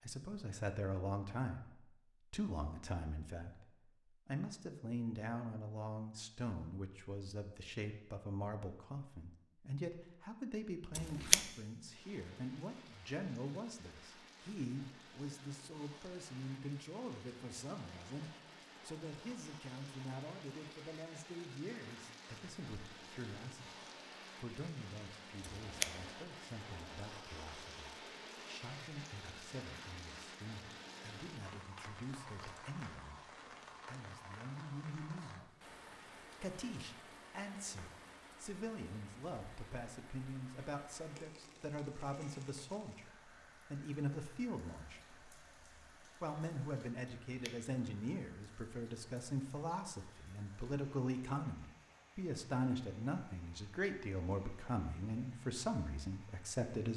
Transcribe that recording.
I suppose I sat there a long time. Too long a time, in fact. I must have lain down on a long stone, which was of the shape of a marble coffin. And yet, how could they be playing preference here? And what general was this? He was the sole person in control of it for some reason, so that his accounts were not audited for the last 8 years. I listened with curiosity, for during the last few days I had heard something about curiosity, shocking and upsetting in the extreme. I did not introduce her to anyone. I was the only one who knew. Katish, answer. Civilians love to pass opinions about subjects that are the province of the soldier, and even of the field marshal, while men who have been educated as engineers prefer discussing philosophy and political economy. Be astonished at nothing is a great deal more becoming, and for some reason accepted as